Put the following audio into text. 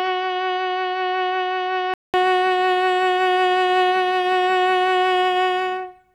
(no speech)